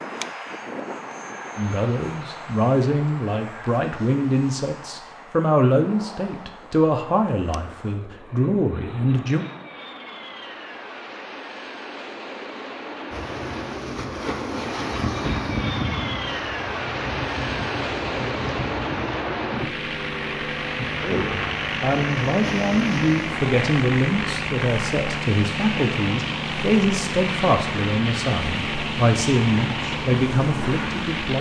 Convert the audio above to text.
and others rising like bright-winged insects from our low state to a higher life of glory and joy. And like one who, forgetting the links that are set to his faculties, gazes steadfastly on the sun, by seeing much they become afflicted with